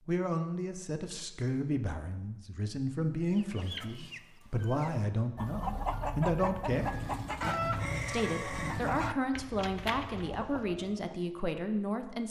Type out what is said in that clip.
We're only a set of scurvy barons, risen from being flunkies. But why, I don't know, and I don't care. Stated, there are currents flowing back in the upper regions at the equator north and